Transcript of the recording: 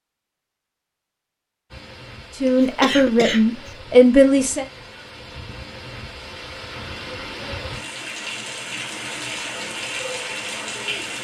Tune ever written, and Billy said.